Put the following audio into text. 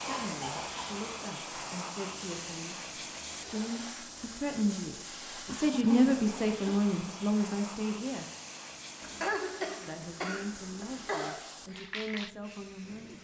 Suddenly, she looked up and said tearfully, "James, you threatened me. You said you'd never be safe alone as long as I stayed here. That has made me love you and to throw myself on your mercy.